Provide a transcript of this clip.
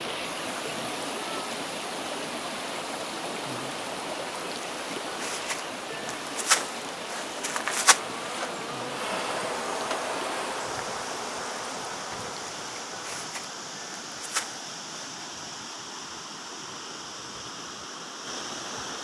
(no speech)